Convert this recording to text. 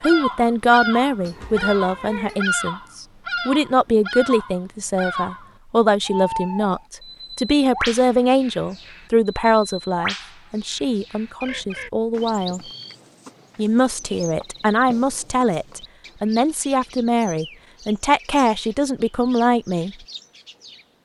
who would then guard Mary with her love and her innocence? Would it not be a goodly thing to serve her, although she loved him not, to be her preserving angel through the perils of life, and she unconscious all the while? You must hear it, and I must tell it, and then see after Mary, and take care she doesn't become like me.